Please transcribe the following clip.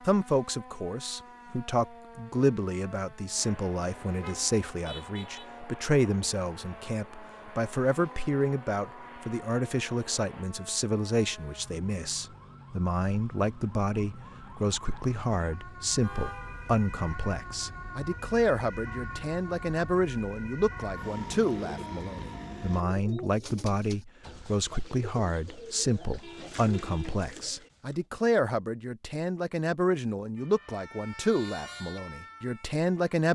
Some folks, of course, who talk glibly about the simple life when it is safely out of reach, betray themselves in camp by forever peering about for the artificial excitements of civilization which they miss. The mind, like the body, grows quickly hard, simple, uncomplex. I declare, Hubbard, you're tanned like an aboriginal, and you look like one too, laughed Maloney. The mind, like the body, grows quickly hard, simple, uncomplex. I declare, Hubbard, you're tanned like an aboriginal, and you look like one too, laughed Maloney. You're tanned like an